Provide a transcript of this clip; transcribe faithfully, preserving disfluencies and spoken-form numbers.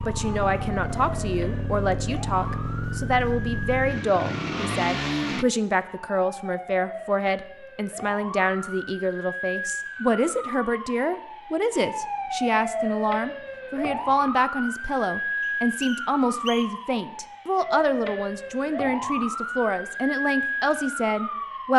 But you know I cannot talk to you, or let you talk, so that it will be very dull, he said, pushing back the curls from her fair forehead and smiling down into the eager little face. What is it, Herbert dear? What is it? She asked in alarm, for he had fallen back on his pillow and seemed almost ready to faint. Several other little ones joined their entreaties to Flora's, and at length Elsie said, Well,